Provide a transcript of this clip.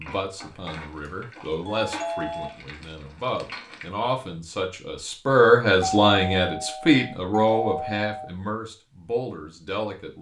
butts upon the river, though less frequently than above. And often such a spur has lying at its feet a row of half-immersed boulders delicately